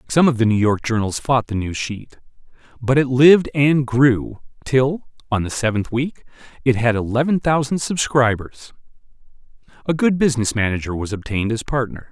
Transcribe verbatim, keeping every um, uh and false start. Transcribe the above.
Some of the New York journals fought the news sheet, but it lived and grew till, on the seventh week, it had eleven thousand subscribers. A good business manager was obtained as partner.